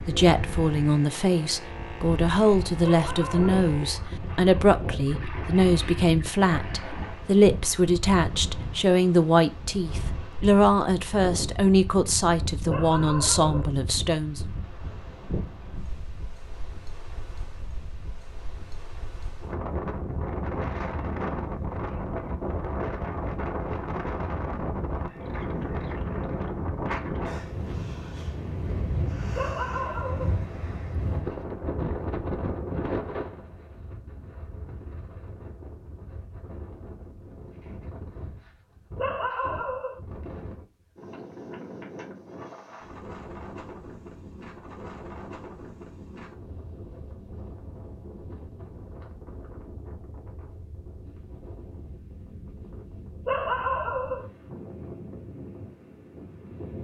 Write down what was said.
The jet falling on the face bored a hole to the left of the nose, and abruptly the nose became flat. The lips were detached, showing the white teeth. Laurent at first only caught sight of the one ensemble of stones.